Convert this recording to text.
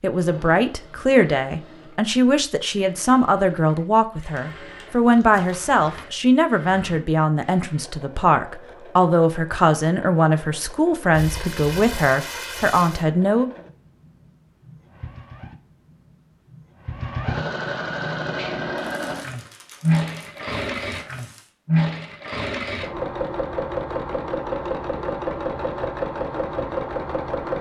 It was a bright, clear day, and she wished that she had some other girl to walk with her, for when by herself, she never ventured beyond the entrance to the park, although if her cousin or one of her school friends could go with her, her aunt had no...